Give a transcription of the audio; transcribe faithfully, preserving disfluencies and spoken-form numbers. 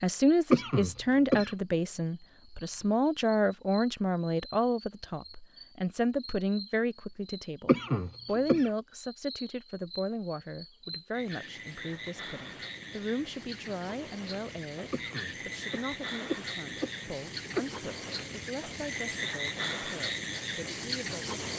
As soon as it is turned out of the basin, put a small jar of orange marmalade all over the top, and send the pudding very quickly to table. Boiling milk substituted for the boiling water would very much improve this pudding. The room should be dry and well aired, but should not admit the sun. Full, unspoiled, is less digestible than the pear, the degree of readiness